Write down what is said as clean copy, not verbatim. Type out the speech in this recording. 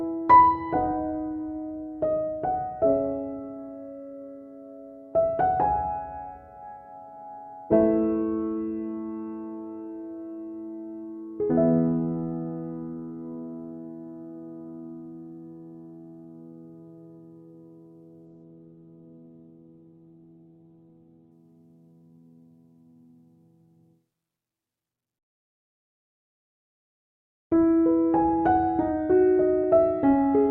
(no speech)